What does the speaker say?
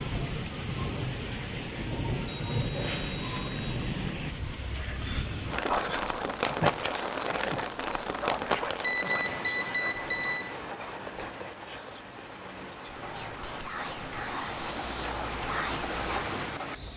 (no speech)